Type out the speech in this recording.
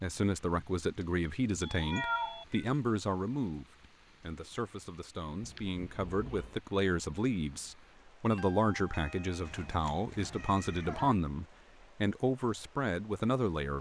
As soon as the requisite degree of heat is attained, the embers are removed, and the surface of the stones being covered with thick layers of leaves, one of the larger packages of tutao is deposited upon them, and overspread with another layer